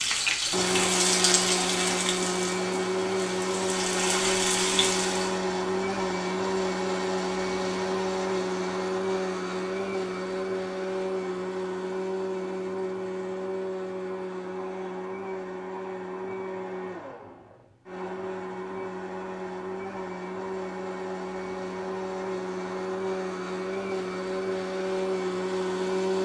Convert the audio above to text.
(no speech)